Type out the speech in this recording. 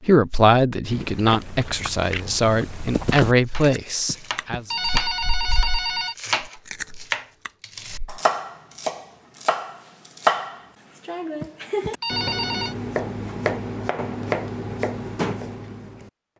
He replied that he could not exercise his art in every place. Straggler.